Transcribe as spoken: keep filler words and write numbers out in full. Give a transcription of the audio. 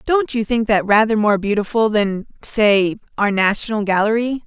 Don't you think that rather more beautiful than, say, our National Gallery?